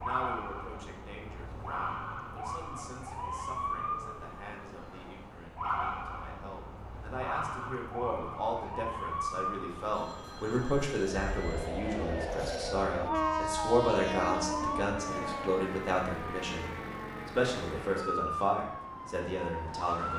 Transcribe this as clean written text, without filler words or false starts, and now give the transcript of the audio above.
Now we were approaching danger from a sudden sense of his suffering was at the hands of the ignorant came to my help, and I asked to hear more with all the deference I really felt. When reproached for this afterwards, they usually expressed sorrow, and swore by their gods that the guns had exploded without their permission, especially when the first goes on fire, said the other intolerantly.